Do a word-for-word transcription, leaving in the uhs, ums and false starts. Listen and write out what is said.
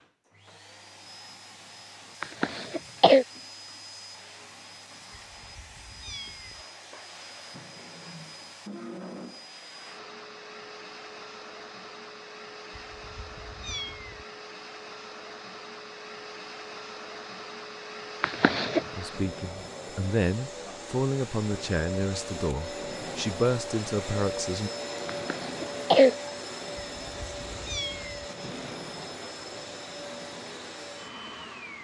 Speaking, and then, falling upon the chair nearest the door, she burst into a paroxysm.